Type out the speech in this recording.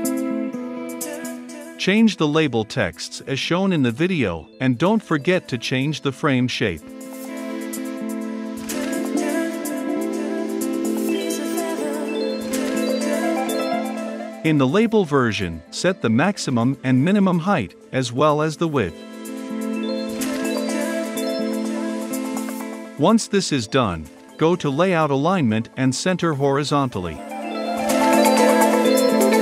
Change the label texts as shown in the video, and don't forget to change the frame shape. In the label version, set the maximum and minimum height, as well as the width. Once this is done, go to Layout Alignment and center horizontally.